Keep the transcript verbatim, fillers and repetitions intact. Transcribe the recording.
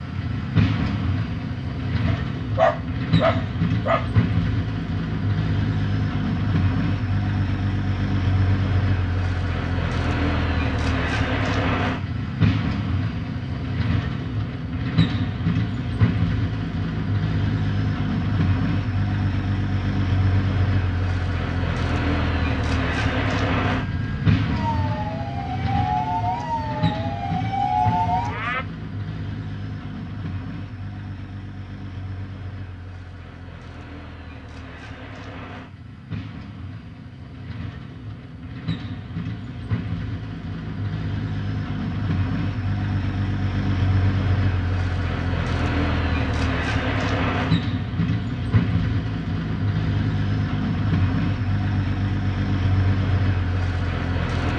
(no speech)